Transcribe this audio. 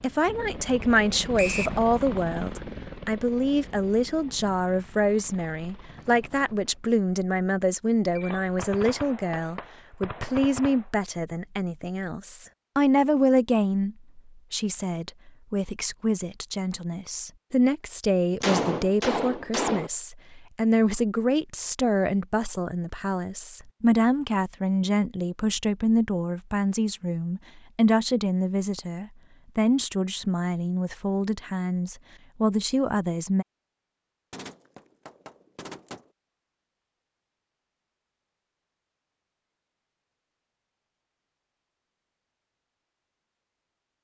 If I might take my choice of all the world, I believe a little jar of rosemary, like that which bloomed in my mother's window when I was a little girl, would please me better than anything else. "I never will again," she said, with exquisite gentleness. The next day was the day before Christmas, and there was a great stir and bustle in the palace. Madame Catherine gently pushed open the door of Pansy's room and ushered in the visitor, then stood smiling with folded hands, while the two others met.